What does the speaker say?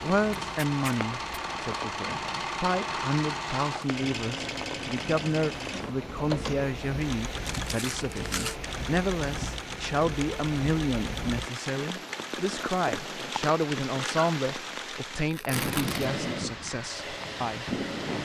Words and money, said Fouquet. 500,000 livres to the governor of the conciergerie, that is sufficient. Nevertheless, shall be 1,000,000 necessary? This cry, shouted with an ensemble, obtained enthusiastic success.